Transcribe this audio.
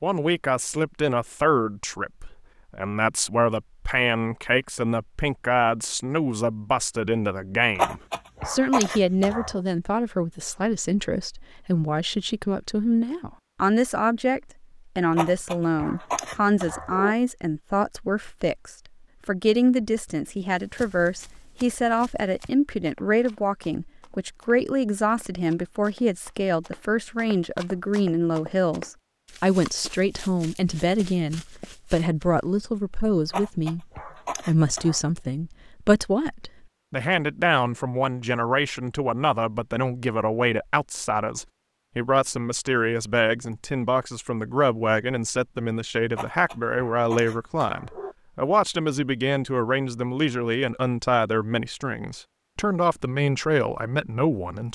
1 week I slipped in a 3rd trip, and that's where the pancakes and the pink-eyed snoozer busted into the game. Certainly he had never till then thought of her with the slightest interest, and why should she come up to him now? On this object, and on this alone, Hans's eyes and thoughts were fixed. Forgetting the distance he had to traverse, he set off at an impudent rate of walking, which greatly exhausted him before he had scaled the first range of the green and low hills. I went straight home and to bed again, but had brought little repose with me. I must do something. But what? They hand it down from one generation to another, but they don't give it away to outsiders. He brought some mysterious bags and tin boxes from the grub wagon and set them in the shade of the hackberry where I lay reclined. I watched him as he began to arrange them leisurely and untie their many strings. Turned off the main trail, I met no one, and